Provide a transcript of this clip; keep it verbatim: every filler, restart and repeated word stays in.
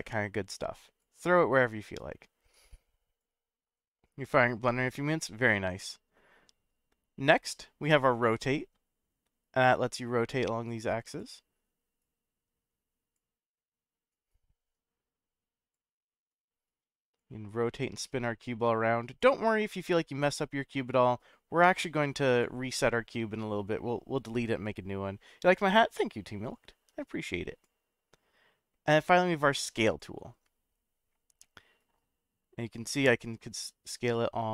kind of good stuff. Throw it wherever you feel like. You're firing blender in a few minutes. Very nice. Next, we have our rotate. And that lets you rotate along these axes. You can rotate and spin our cube all around. Don't worry if you feel like you mess up your cube at all. We're actually going to reset our cube in a little bit. We'll, we'll delete it and make a new one. You like my hat? Thank you, Team Milked. I appreciate it. And then finally we have our scale tool. And you can see I can scale it all